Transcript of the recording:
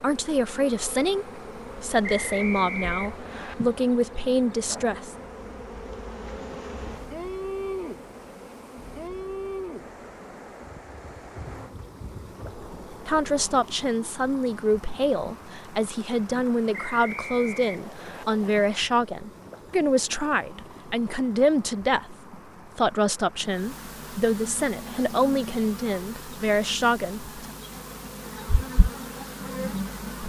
"Aren't they afraid of sinning?" said this same mob now, looking with pained distress. Count Rostopchin suddenly grew pale, as he had done when the crowd closed in on Vereshchagin. Vereshchagin was tried and condemned to death, thought Rostopchin, though the Senate had only condemned Vereshchagin